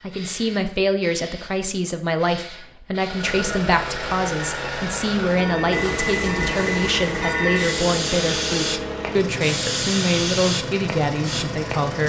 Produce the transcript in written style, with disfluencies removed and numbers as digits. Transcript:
I can see my failures at the crises of my life, and I can trace them back to causes, and see wherein a lightly taken determination has later borne bitter fruit. Good tracer. We made little giddy-gaddies, as they call her,